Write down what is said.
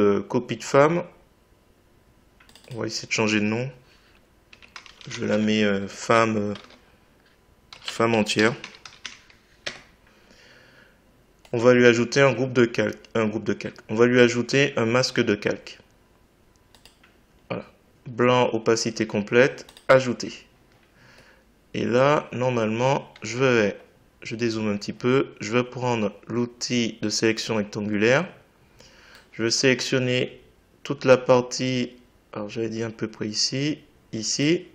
copie de femme. On va essayer de changer de nom. Je la mets femme entière. On va lui ajouter un groupe de calque. On va lui ajouter un masque de calque. Voilà. Blanc, opacité complète, ajouter. Et là, normalement, je dézoome un petit peu. Je vais prendre l'outil de sélection rectangulaire. Je vais sélectionner toute la partie, alors j'avais dit à peu près ici,